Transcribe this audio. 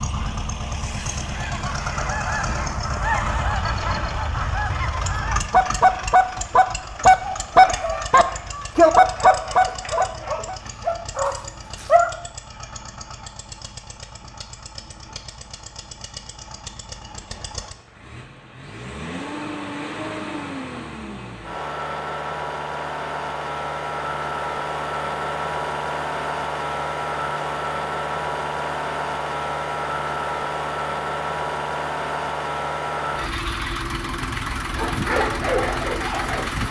(no speech)